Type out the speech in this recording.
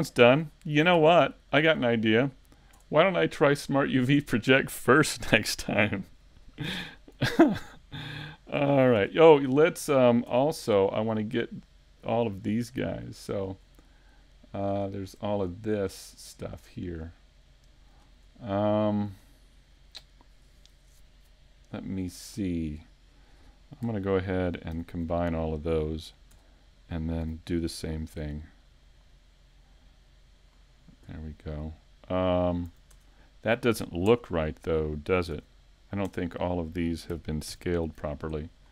It's done. You know what? I got an idea. Why don't I try Smart UV Project first next time? All right. Oh, let's also, I want to get all of these guys. So there's all of this stuff here. Let me see. I'm going to go ahead and combine all of those and then do the same thing. There we go. That doesn't look right though, does it? I don't think all of these have been scaled properly.